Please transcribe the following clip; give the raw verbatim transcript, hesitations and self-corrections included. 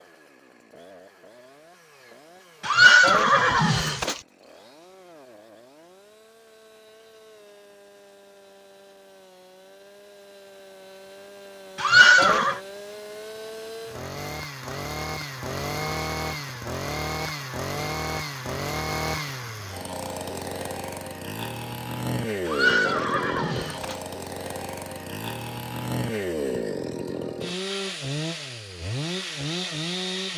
(no speech)